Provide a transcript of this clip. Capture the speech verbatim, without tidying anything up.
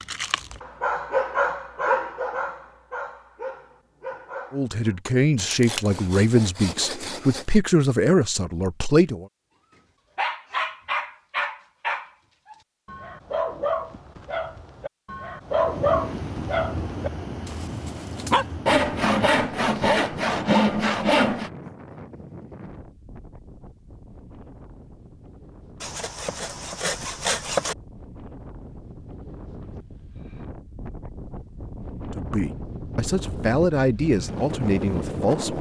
Gold-headed canes shaped like ravens' beaks, with pictures of Aristotle or Plato. To be. By such valid ideas alternating with false